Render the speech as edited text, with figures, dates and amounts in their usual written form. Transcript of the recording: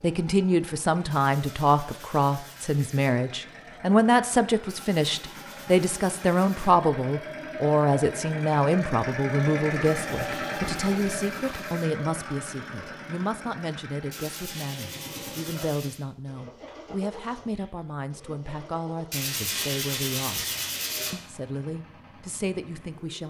They continued for some time to talk of Crofts and his marriage, and when that subject was finished, they discussed their own probable, or as it seemed now improbable, removal to Guestwick. But to tell you a secret, only it must be a secret. You must not mention it at Guestwick Manor. Even Belle does not know. We have half made up our minds to unpack all our things and stay where we are, said Lily. To say that you think we shall